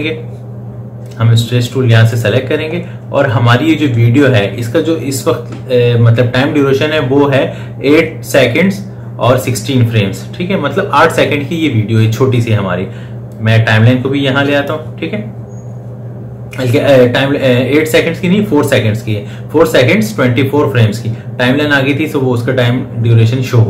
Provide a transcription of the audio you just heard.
हम stretch tool यहाँ से सेलेक्ट करेंगे और हमारी ये जो वीडियो है इसका जो इस वक्त मतलब टाइम ड्यूरेशन है वो है 8 सेकंड्स और 16 फ्रेम्स। ठीक है, मतलब 8 सेकंड की ये वीडियो है छोटी सी हमारी। मैं टाइमलाइन को भी यहाँ ले आता हूँ। ठीक है, टाइम 8 सेकंड्स की नहीं 4 सेकंड्स की है, 4 सेकंड्स 24 फ्रेम्स की टाइमलाइन आ गई थी, तो वो उसका टाइम ड्यूरेशन शो